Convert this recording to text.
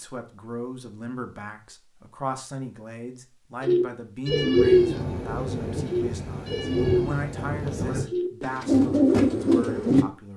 swept groves of limber backs, across sunny glades, lighted by the beaming rays from 1,000 obsequious eyes. And when I tired of this, basked on the word of popular